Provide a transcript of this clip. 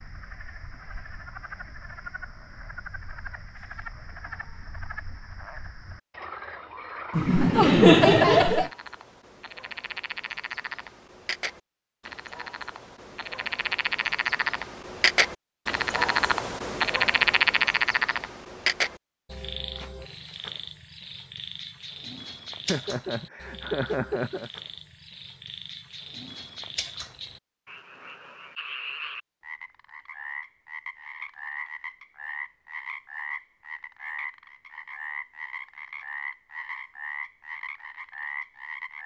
(no speech)